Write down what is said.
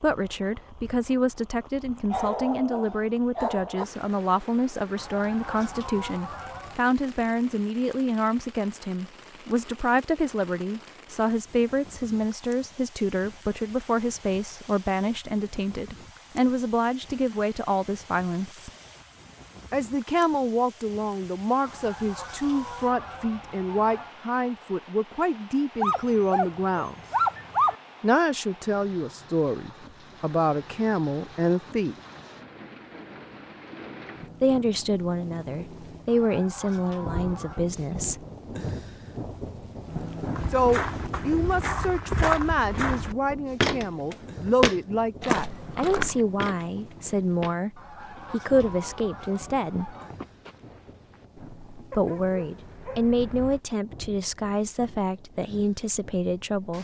But Richard, because he was detected in consulting and deliberating with the judges on the lawfulness of restoring the Constitution, found his barons immediately in arms against him, was deprived of his liberty, saw his favorites, his ministers, his tutor, butchered before his face, or banished and attainted, and was obliged to give way to all this violence. As the camel walked along, the marks of his 2 front feet and right hind foot were quite deep and clear on the ground. Now I shall tell you a story about a camel and a thief. They understood one another. They were in similar lines of business. So, you must search for a man who is riding a camel loaded like that. I don't see why, said Moore. He could have escaped instead. But worried, and made no attempt to disguise the fact that he anticipated trouble.